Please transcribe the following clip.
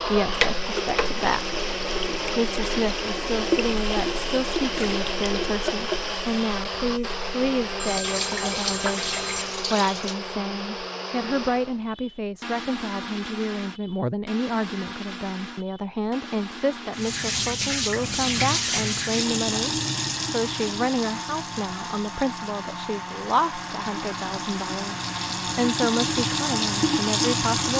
Yes, I suspected that. Mr. Smith was still sitting erect, still speaking in the third person. "And now, please say you'll forget all this, what I've been saying." Yet her bright and happy face reconciled him to the arrangement more than any argument could have done. On the other hand, insist that Mr. Fulton will come back and claim the money, so she's renting her house now on the principle that she's lost $100,000, and so must be cutting off from every possible